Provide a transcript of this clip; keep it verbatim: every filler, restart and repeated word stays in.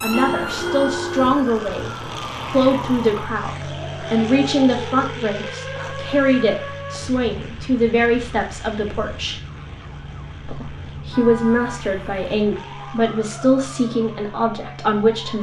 Another, still stronger wave flowed through the crowd, and reaching the front ranks, carried it swaying to the very steps of the porch. He was mastered by anger, but was still seeking an object on which to